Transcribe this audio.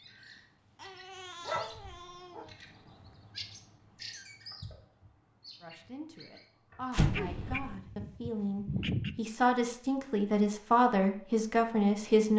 Rushed into it. Oh my God, the feeling. He saw distinctly that his father, his governess, his